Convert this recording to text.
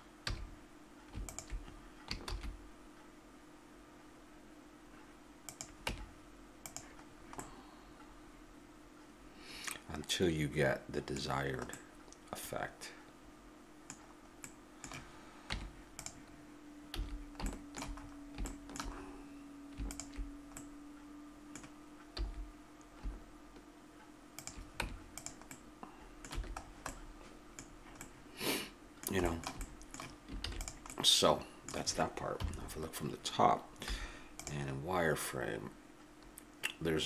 until you get the desired effect. You know, so that's that part. Now if we look from the top and in wireframe, there's